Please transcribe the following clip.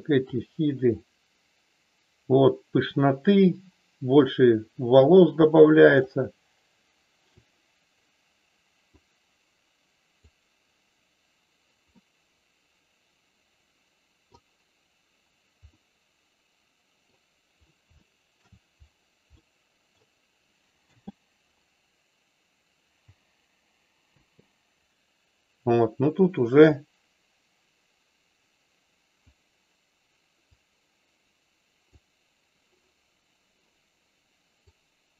пестициды от пышноты, больше волос добавляется. Вот, ну тут уже